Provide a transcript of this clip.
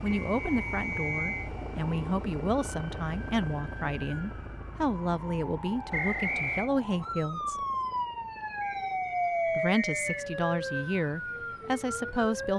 When you open the front door, and we hope you will sometime, and walk right in, how lovely it will be to look into yellow hayfields. The rent is $60 a year, as I suppose Bill